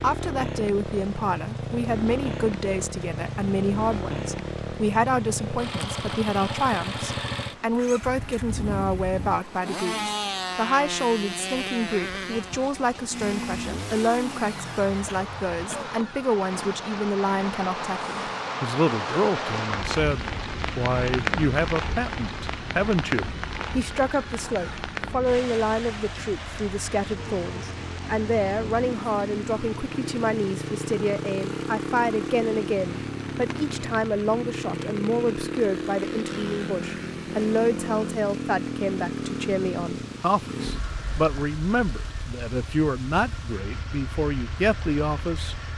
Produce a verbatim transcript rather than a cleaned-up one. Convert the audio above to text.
After that day with the Impala, we had many good days together and many hard ones. We had our disappointments, but we had our triumphs, and we were both getting to know our way about by degrees. The high-shouldered, slinking brute, with jaws like a stone crusher, alone cracks bones like those, and bigger ones which even the lion cannot tackle. His little girl came and said, "Why, you have a patent, haven't you?" He struck up the slope, following the line of the troop through the scattered thorns. And there, running hard and dropping quickly to my knees for steadier aim, I fired again and again, but each time a longer shot and more obscured by the intervening bush. A low telltale thud came back to cheer me on. Office. But remember that if you are not great before you get the office,